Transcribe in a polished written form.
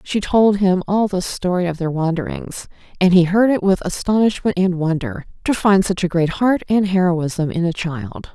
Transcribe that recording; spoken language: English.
She told him all the story of their wanderings, and he heard it with astonishment and wonder to find such a great heart and heroism in a child.